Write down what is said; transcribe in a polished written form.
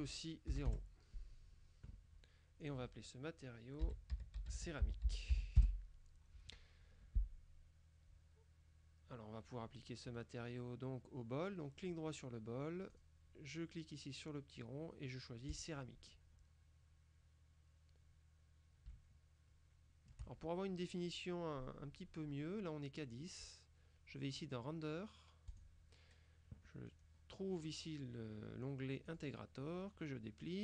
aussi 0. Et on va appeler ce matériau céramique. Alors on va pouvoir appliquer ce matériau donc au bol. Donc clic droit sur le bol, je clique ici sur le petit rond et je choisis céramique. Alors pour avoir une définition un petit peu mieux, là on n'est qu'à 10. Je vais ici dans Render. Je trouve ici l'onglet Integrator que je déplie.